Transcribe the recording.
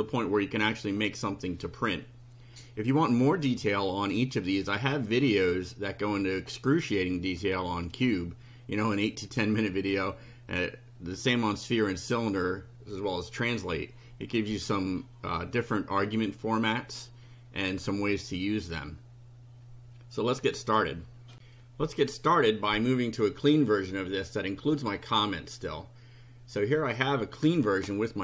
the point where you can actually make something to print. If you want more detail on each of these, I have videos that go into excruciating detail on cube, you know, an 8 to 10 minute video, the same on sphere and cylinder, as well as translate. It gives you some different argument formats and some ways to use them. So let's get started. Let's get started by moving to a clean version of this that includes my comments still. So here I have a clean version with my